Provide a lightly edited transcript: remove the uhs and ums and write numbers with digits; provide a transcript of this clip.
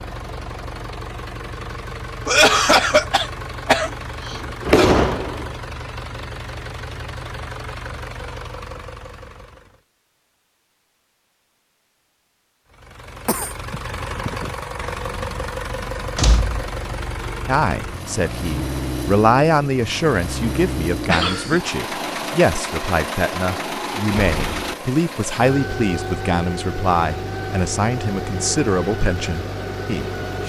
"Aye," said he, "rely on the assurance you give me of Ganem's virtue." "Yes," replied Fetnah, "you may." Khalif was highly pleased with Ganem's reply, and assigned him a considerable pension. He